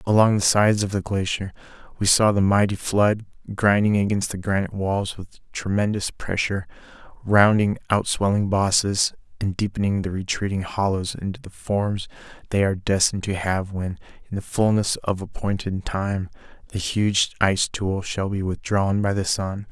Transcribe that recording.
Along the sides of the glacier, we saw the mighty flood grinding against the granite walls with tremendous pressure, rounding out swelling bosses and deepening the retreating hollows into the forms they are destined to have when, in the fullness of appointed time, the huge ice tool shall be withdrawn by the sun.